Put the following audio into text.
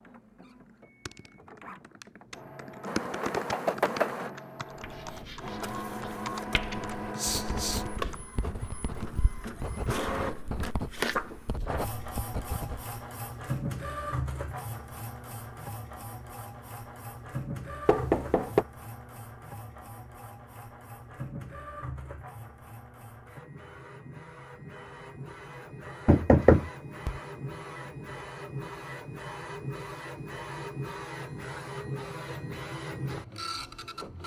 (no speech)